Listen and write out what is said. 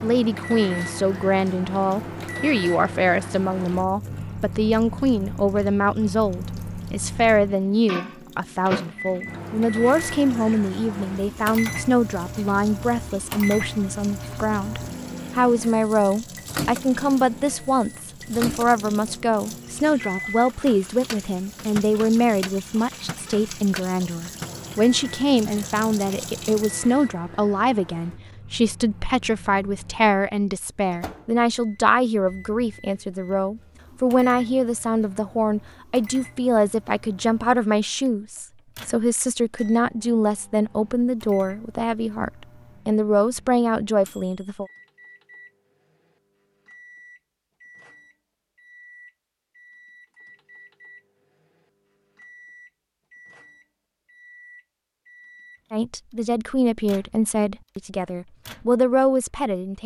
Lady Queen, so grand and tall, here you are fairest among them all. But the young queen over the mountains old is fairer than you 1,000-fold. When the dwarves came home in the evening, they found Snowdrop lying breathless and motionless on the ground. How is my roe? I can come but this once, then forever must go. Snowdrop well pleased went with him, and they were married with much state and grandeur. When she came and found that it was Snowdrop alive again, she stood petrified with terror and despair. Then I shall die here of grief, answered the roe. For when I hear the sound of the horn, I do feel as if I could jump out of my shoes. So his sister could not do less than open the door with a heavy heart, and the roe sprang out joyfully into the fold. Night, the dead queen appeared and said together, well, the roe was petted and